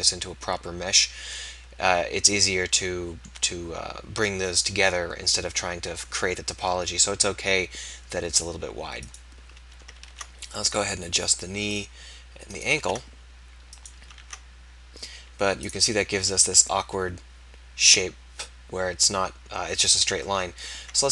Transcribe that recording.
this into a proper mesh, it's easier to bring those together instead of trying to create a topology. So it's okay that it's a little bit wide. Let's go ahead and adjust the knee and the ankle. But you can see that gives us this awkward shape where it's not, it's just a straight line. So let's